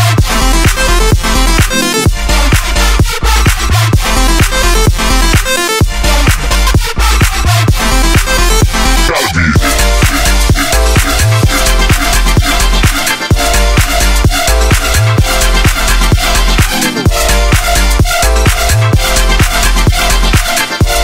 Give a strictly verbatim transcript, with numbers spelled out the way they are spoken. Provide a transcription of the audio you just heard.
(no speech)